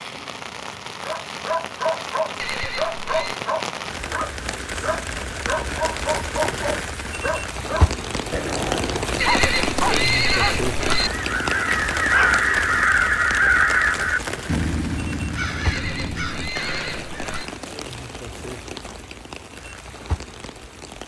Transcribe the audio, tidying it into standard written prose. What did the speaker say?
(no speech)